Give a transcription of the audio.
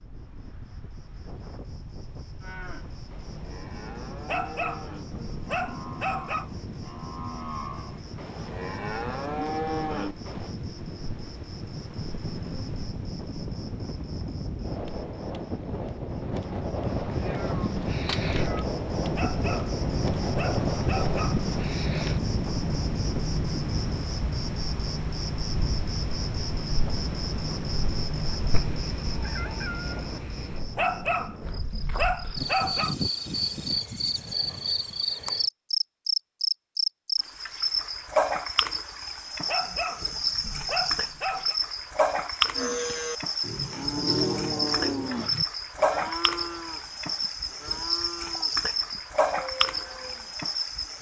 (no speech)